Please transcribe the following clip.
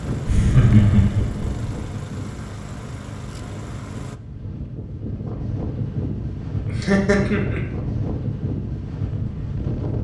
(no speech)